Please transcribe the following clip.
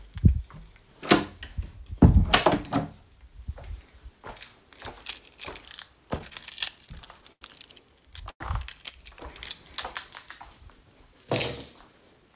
(no speech)